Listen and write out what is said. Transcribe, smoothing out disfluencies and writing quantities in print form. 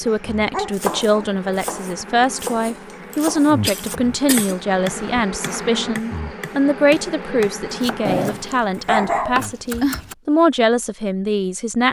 who were connected with the children of Alexis's first wife, he was an object of continual jealousy and suspicion, and the greater the proofs that he gave of talent and capacity, the more jealous of him these, his natural